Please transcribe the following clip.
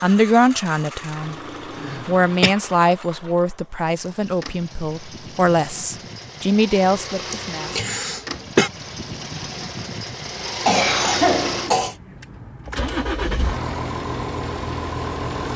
Underground Chinatown, where a man's life was worth the price of an opium pill, or less. Jimmie Dale slipped his mask.